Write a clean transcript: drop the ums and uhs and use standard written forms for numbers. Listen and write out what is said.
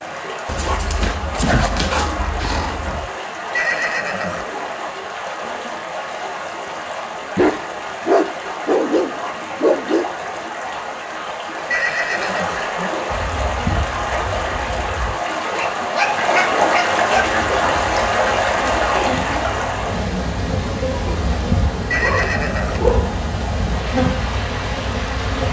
(no speech)